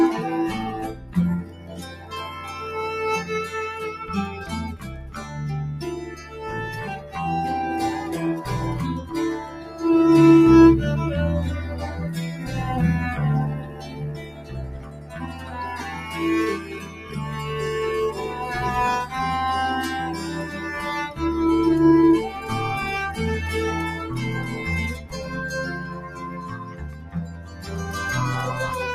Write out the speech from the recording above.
(no speech)